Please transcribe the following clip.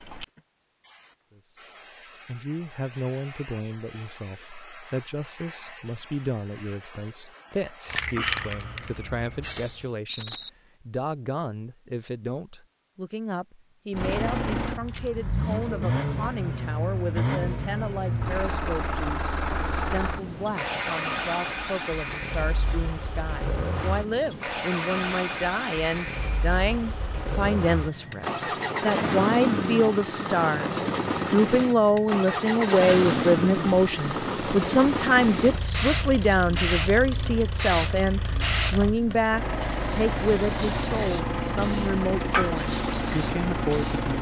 And ye have no one to blame but yourself. That justice must be done at your expense. Fits, he exclaimed, with a triumphant gesticulation. Doggone if it don't. Looking up, he made out the truncated cone of a conning tower with its antenna-like periscope tubes stenciled black on the soft purple of the star-strewn sky. Why live when one might die, and, dying, find endless rest? That wide field of stars, drooping low and lifting away with rhythmic motion, would sometime dip swiftly down to the very sea itself, and, swinging back, take with it his soul to some remote bourne. He was can't afford to keep